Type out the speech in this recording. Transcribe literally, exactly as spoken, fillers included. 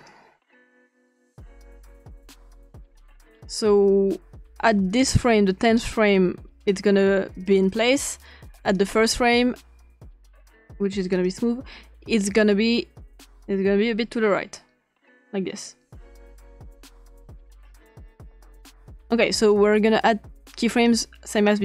So at this frame, the tenth frame, it's gonna be in place. At the first frame, which is gonna be smooth, it's gonna be it's gonna be a bit to the right, like this. Okay, so we're gonna add keyframes same as